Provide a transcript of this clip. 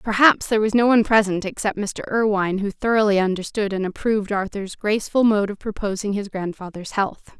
Perhaps there was no one present except Mr. Irwine who thoroughly understood and approved Arthur's graceful mode of proposing his grandfather's health.